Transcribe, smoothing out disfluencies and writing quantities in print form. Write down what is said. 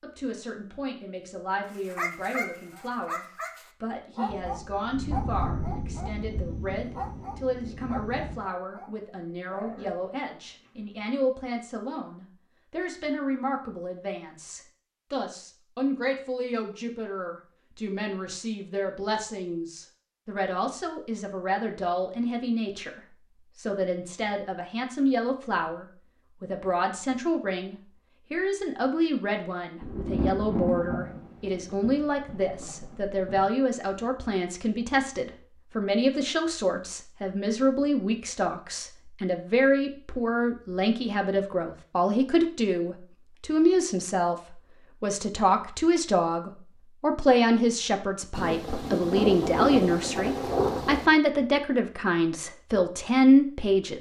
Up to a certain point, it makes a livelier and brighter looking flower, but he has gone too far and extended the red till it has become a red flower with a narrow yellow edge. In annual plants alone, there has been a remarkable advance. Thus, ungratefully, O Jupiter, do men receive their blessings. The red also is of a rather dull and heavy nature, so that instead of a handsome yellow flower with a broad central ring, here is an ugly red one with a yellow border. It is only like this that their value as outdoor plants can be tested, for many of the show sorts have miserably weak stalks and a very poor, lanky habit of growth. All he could do to amuse himself was to talk to his dog or play on his shepherd's pipe. Of a leading dahlia nursery, I find that the decorative kinds fill 10 pages.